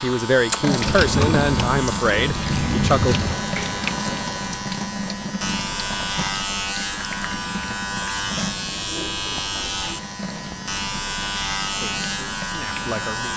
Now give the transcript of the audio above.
He was a very keen person, and I'm afraid he chuckled. Like a